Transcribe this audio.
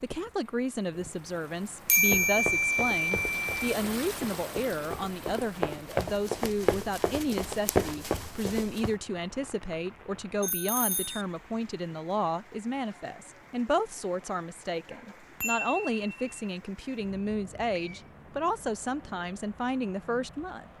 The Catholic reason of this observance being thus explained, the unreasonable error, on the other hand, of those who, without any necessity, presume either to anticipate or to go beyond the term appointed in the law is manifest. And both sorts are mistaken, not only in fixing and computing the moon's age, but also sometimes in finding the first month.